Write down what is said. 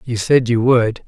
You said you would.